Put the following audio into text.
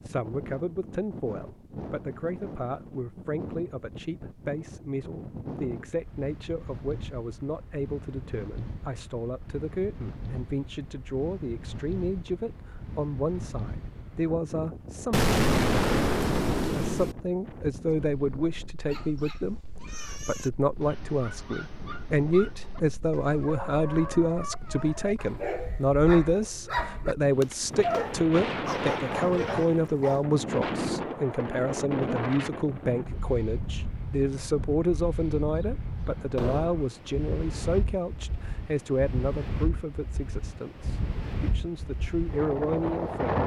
Some were covered with tinfoil, but the greater part were frankly of a cheap base metal, the exact nature of which I was not able to determine. I stole up to the curtain and ventured to draw the extreme edge of it on one side. There was a something as though they would wish to take me with them, but did not like to ask me, and yet as though I were hardly to ask to be taken. Not only this, but they would stick to it that the current coin of the realm was dross, in comparison with the musical bank coinage. Their supporters often denied it, but the denial was generally so couched as to add another proof of its existence. Mentions the true Erewhonian film